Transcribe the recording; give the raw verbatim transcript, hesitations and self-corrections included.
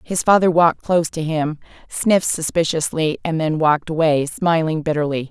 His father walked close to him, sniffed suspiciously, and then walked away, smiling bitterly.